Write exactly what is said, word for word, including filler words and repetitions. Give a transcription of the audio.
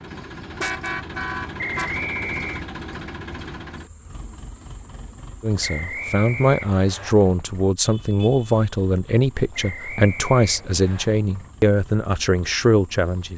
Doing so, found my eyes drawn towards something more vital than any picture, and twice as enchaining, the earth and uttering shrill challenges.